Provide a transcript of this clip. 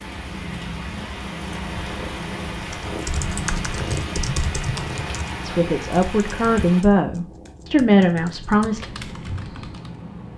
with its upward curving bow. Mr. Meadow Mouse promised